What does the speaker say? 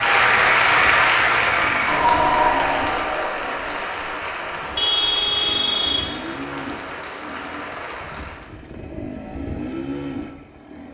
(no speech)